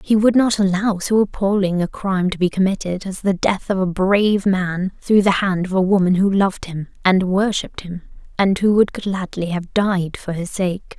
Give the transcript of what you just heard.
He would not allow so appalling a crime to be committed as the death of a brave man through the hand of a woman who loved him and worshipped him, and who would gladly have died for his sake.